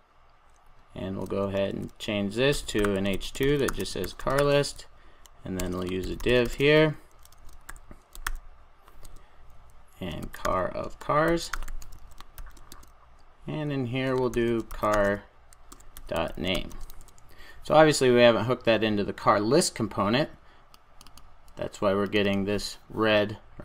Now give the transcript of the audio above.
And we'll go ahead and change this to an H2 that just says car list, and then we'll use a div here, and car of cars, and in here we'll do car.name. So obviously we haven't hooked that into the car list component. That's why we're getting this red